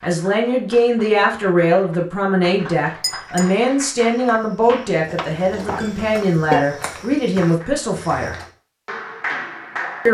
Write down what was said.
As Lanyard gained the after rail of the promenade deck, a man standing on the boat deck at the head of the companion ladder greeted him with pistol fire.